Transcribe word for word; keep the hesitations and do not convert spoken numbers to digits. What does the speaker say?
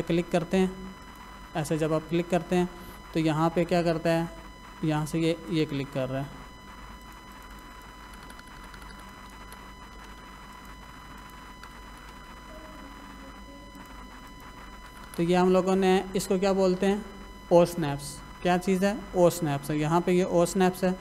Click करते हैं, ऐसे जब आप क्लिक करते हैं तो यहाँ पे क्या करता है, यहाँ से ये ये क्लिक कर रहा है, तो ये हम लोगों ने इसको क्या बोलते हैं, ओ स्नैप्स। क्या चीज़ है, ओ स्नैप्स है। यहाँ पे ये ओ स्नैप्स है।